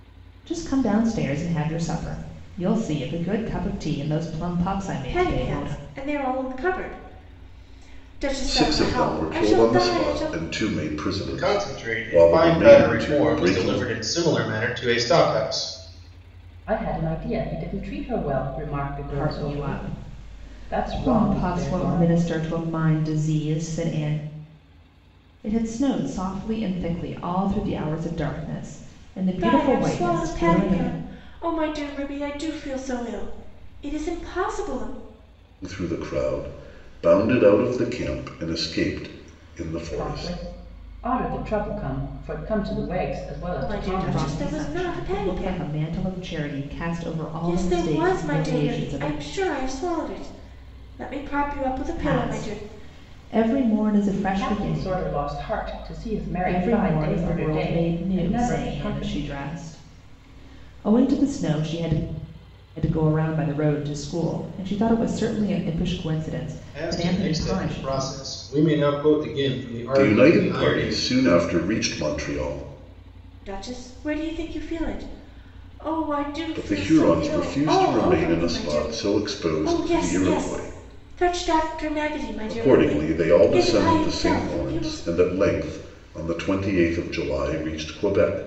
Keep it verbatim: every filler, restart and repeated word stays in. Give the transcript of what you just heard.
Just come downstairs and have your supper. You'll see if a good cup of tea and those plum puffs I made today won't... And they're all in the cupboard. Duchess Six of them were killed on the spot and two made prisoners. The concentrate in fine battery form was delivered in similar manner to a stockhouse. I had an idea. He didn't treat her well, remarked the girl so That's wrong. Plum puffs won't minister to a mind disease, said Anne. It had snowed softly and thickly all through the hours of darkness, and the beautiful whiteness filling in. Oh, my dear Ruby, I do feel so ill. It is impossible. Through the crowd, bounded out of the camp, and escaped in the forest. Out of the trouble come, for it comes to the wags as well as to the Duchess. There was not a penny. It looked like a mantle of charity cast over all yes, the mistakes was, my dear. I'm sure I have swallowed it. Let me prop you up with a pillow, my dear. Every morn is a fresh beginning. Sort of lost heart to see his merry Every morn is the world made new, saying as she dressed. Owing to the snow, she had to, had to go around by the road to school, and she thought it was certainly an impish coincidence As that Anthony Pye should process, we may now quote again from the The United Party soon after reached Montreal. Duchess, where do you think you feel it? Oh, I do But feel the Hurons so refused oh, to remain oh, in a spot so exposed oh, yes, to the Iroquois. Yes. Fetch Doctor Magazine, my dear. Accordingly, they all descended to Saint Lawrence, and at length, on the twenty-eighth of July, reached Quebec.